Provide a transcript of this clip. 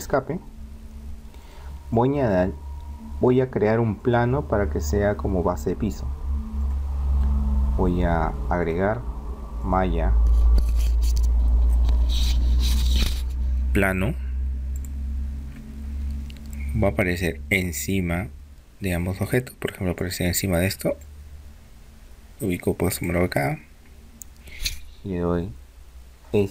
escape, voy a crear un plano para que sea como base de piso. Voy a agregar malla plano, va a aparecer encima de ambos objetos. Por ejemplo, aparece encima de esto, ubico por acá y le doy